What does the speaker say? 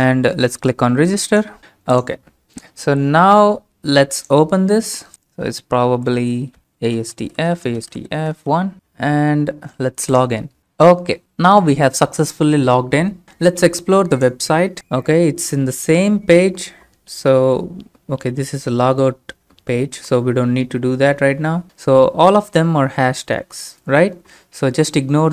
and let's click on register. Okay, so now let's open this. So it's probably ASTF1, and let's log in. Okay, now we have successfully logged in. Let's explore the website. Okay, it's in the same page. So okay, this is a logout page, so we don't need to do that right now. So all of them are hashtags, right? So just ignore